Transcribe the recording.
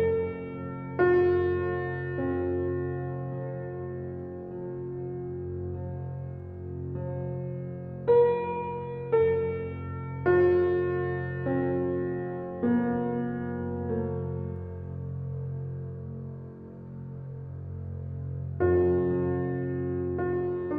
(no speech)